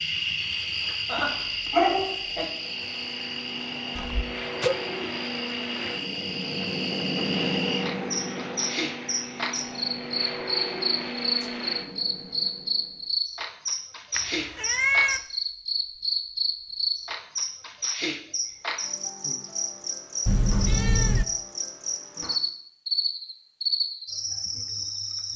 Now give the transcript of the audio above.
(no speech)